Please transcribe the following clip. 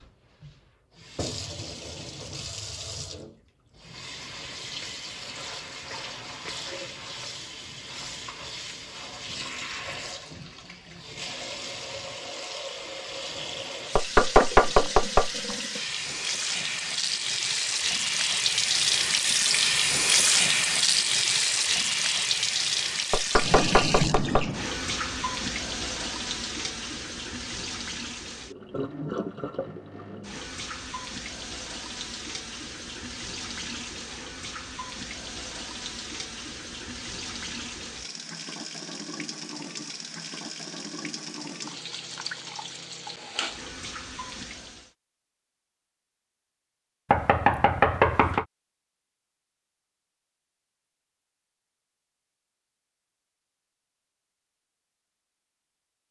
(no speech)